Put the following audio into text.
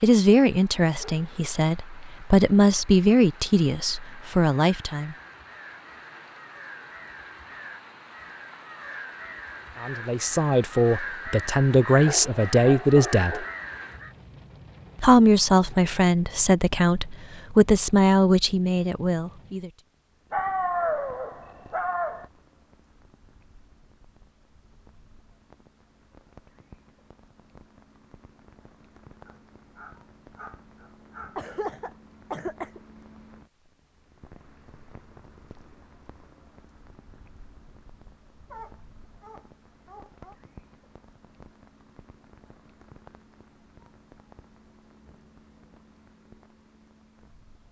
"It is very interesting," he said, "but it must be very tedious for a lifetime." And they sighed for the tender grace of a day that is dead. "Calm yourself, my friend," said the Count, with a smile which he made at will,